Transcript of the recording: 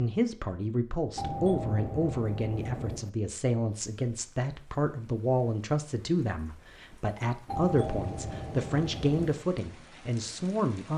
and his party repulsed over and over again the efforts of the assailants against that part of the wall entrusted to them. But at other points, the French gained a footing and swarmed